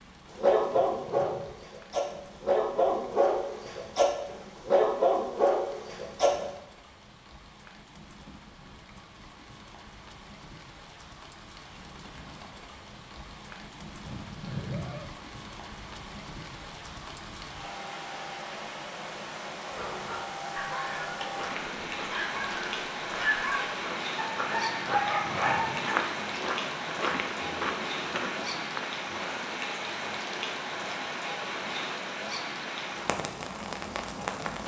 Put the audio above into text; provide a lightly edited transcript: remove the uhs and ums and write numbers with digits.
(no speech)